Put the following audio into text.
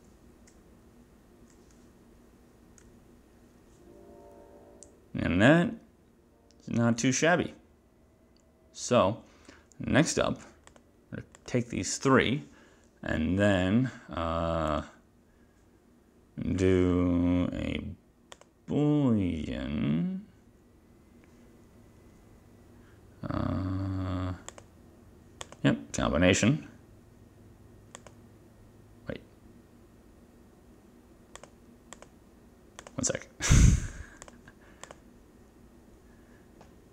And that is not too shabby. So next up, I'm going to take these 3 and then do a Boolean. Yep, combination. Wait. 1 sec.